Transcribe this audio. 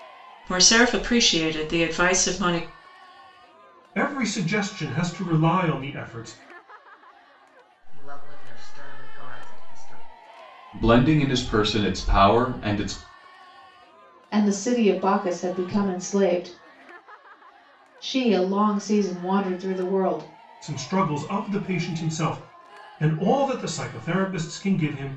Morcerf appreciated the advice of Monte. Every suggestion has to rely on the efforts. Blending in his person its power and its... And the city of Bacchus had become enslaved. She, a long season, wandered through the world. Some struggles of the patient himself, and all that the psychotherapists can give him